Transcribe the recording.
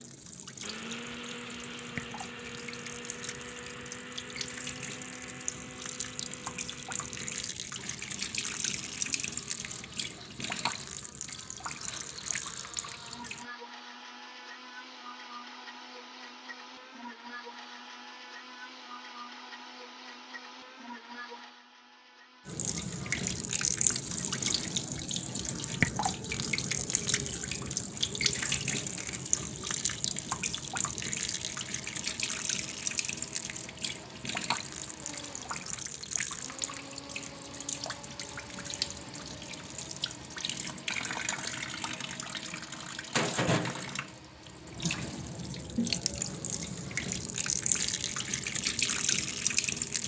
(no speech)